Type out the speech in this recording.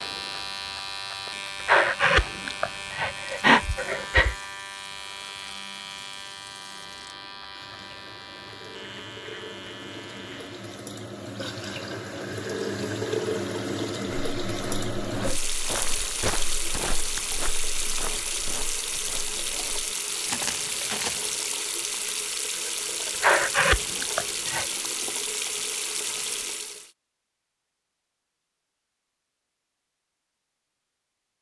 (no speech)